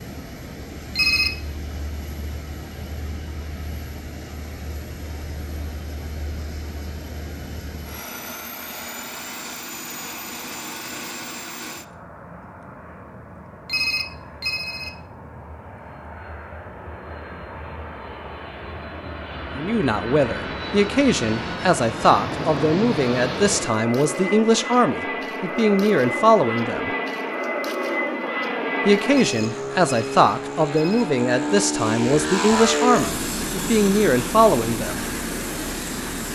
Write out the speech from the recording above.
Knew not whither. The occasion, as I thought, of their moving at this time was the English army, it being near and following them. The occasion, as I thought, of their moving at this time was the English army, it being near and following them.